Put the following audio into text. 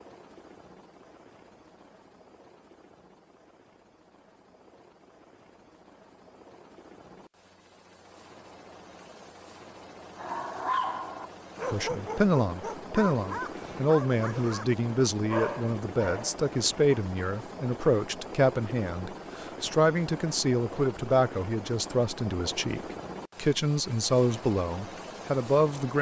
Penelon! Penelon! An old man who was digging busily at one of the beds stuck his spade in the earth and approached, cap in hand, striving to conceal a quid of tobacco he had just thrust into his cheek. Kitchens and cellars below had above the